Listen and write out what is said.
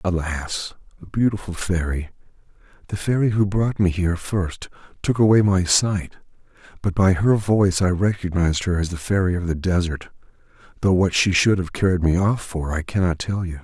Alas, beautiful fairy, the fairy who brought me here first took away my sight, but by her voice I recognized her as the fairy of the desert, though what she should have carried me off for I cannot tell you.